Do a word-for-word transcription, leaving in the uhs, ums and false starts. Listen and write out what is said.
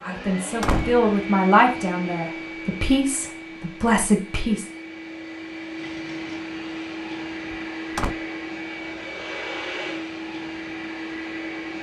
I've been so filled with my life down there. The peace, the blessed peace.